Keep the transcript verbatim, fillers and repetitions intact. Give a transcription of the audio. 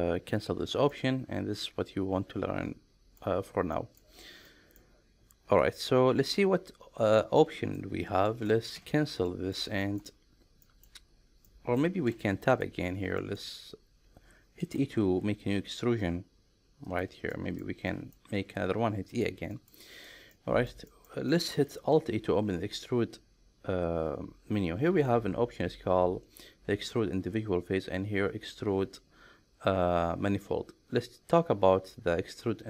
uh, cancel this option, and this is what you want to learn uh, for now. Alright, so let's see what uh, option we have. Let's cancel this, and or maybe we can tab again here. Let's hit E to make a new extrusion right here. Maybe we can make another one, hit E again. Alright, let's hit Alt E to open the extrude uh, menu. Here we have an option, it's called the extrude individual face, and here extrude uh, manifold. Let's talk about the extrude